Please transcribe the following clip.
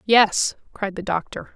"Yes," cried the doctor.